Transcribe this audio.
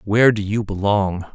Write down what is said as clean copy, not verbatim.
Where do you belong?